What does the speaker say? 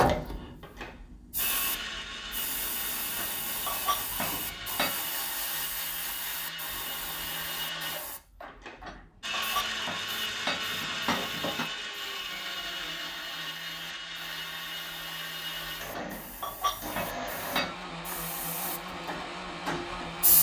(no speech)